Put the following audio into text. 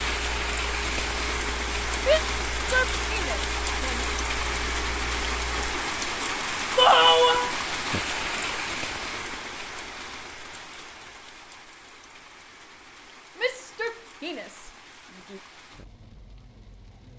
Mr. Penis.